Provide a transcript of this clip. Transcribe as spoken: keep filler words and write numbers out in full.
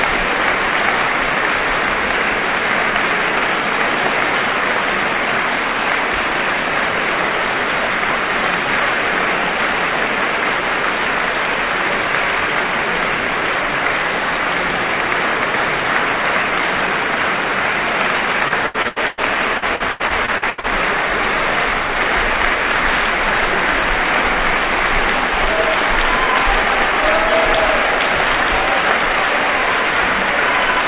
(no speech)